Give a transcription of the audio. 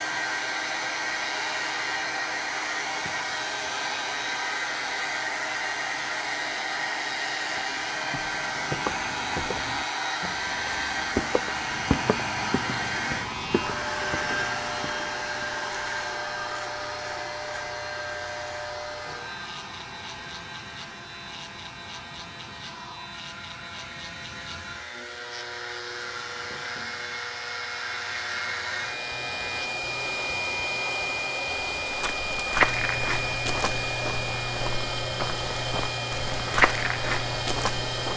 (no speech)